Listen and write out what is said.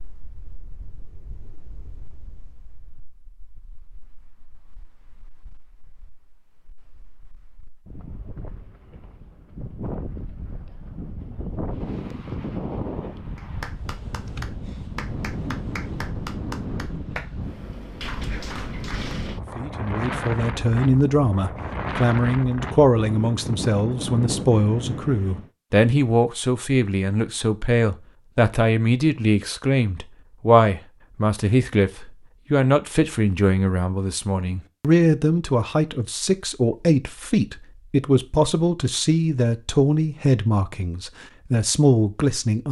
For their turn in the drama, clamouring and quarrelling amongst themselves when the spoils accrue. Then he walked so feebly and looked so pale that I immediately exclaimed, "Why, Master Heathcliff, you are not fit for enjoying a ramble this morning." Reared them to a height of 6 or 8 feet. It was possible to see their tawny head markings, their small glistening